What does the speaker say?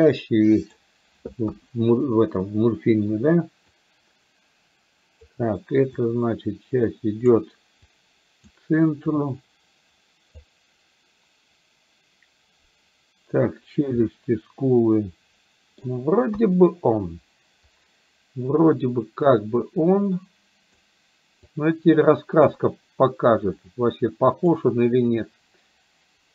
в этом морфине, да? Так, это значит часть идет к центру. Так, челюсти, скулы. Ну, вроде бы он. Вроде бы как бы он. Но теперь раскраска покажет, вообще похож он или нет.